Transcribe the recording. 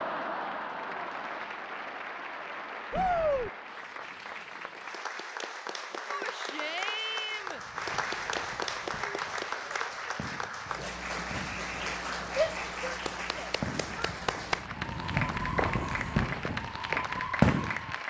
(no speech)